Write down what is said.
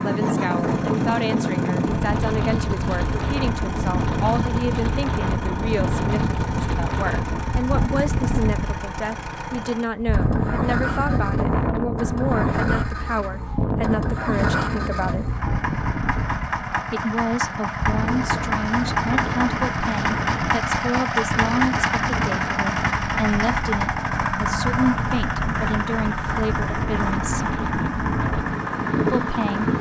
Levin scowled, and without answering her, sat down again to his work, repeating to himself all that he had been thinking of the real significance of that work. And what was this inevitable death? He did not know, had never thought about it, and what was more, had not the power, had not the courage to think about it. It was of one strange, unaccountable pang that spoiled this long-expected day for her, and left in it a certain faint but enduring flavor of bitterness. Awful pang